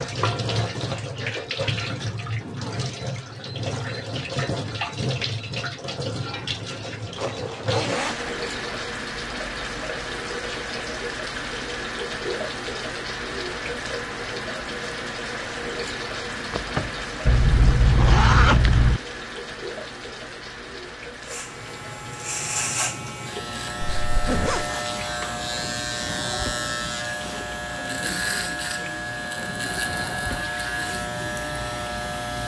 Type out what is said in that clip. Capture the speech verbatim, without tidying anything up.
(no speech)